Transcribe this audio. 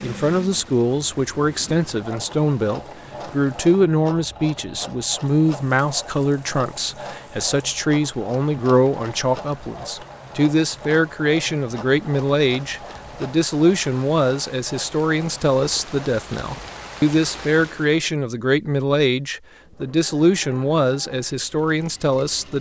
In front of the schools, which were extensive and stone-built, grew 2 enormous beeches with smooth mouse-colored trunks, as such trees will only grow on chalk uplands. To this fair creation of the great Middle Age, the dissolution was, as historians tell us, the death knell. To this fair creation of the great Middle Age, the dissolution was, as historians tell us, the